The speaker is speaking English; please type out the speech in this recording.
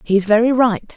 He's very right.